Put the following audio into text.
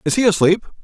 Is he asleep?